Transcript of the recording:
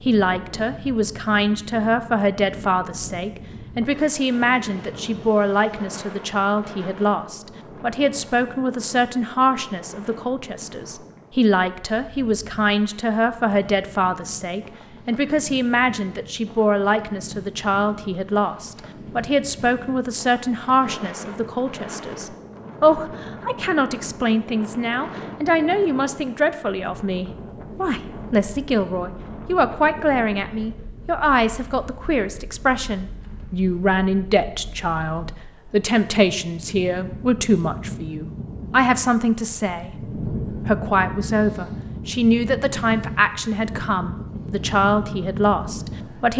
He liked her, he was kind to her for her dead father's sake, and because he imagined that she bore a likeness to the child he had lost, but he had spoken with a certain harshness of the Colchesters. He liked her, he was kind to her for her dead father's sake, and because he imagined that she bore a likeness to the child he had lost, but he had spoken with a certain harshness of the Colchesters. "Oh, I cannot explain things now, and I know you must think dreadfully of me." "Why, Leslie Gilroy, you are quite glaring at me. Your eyes have got the queerest expression." "You ran in debt, child. The temptations here were too much for you." "I have something to say." Her quiet was over. She knew that the time for action had come, the child he had lost, but he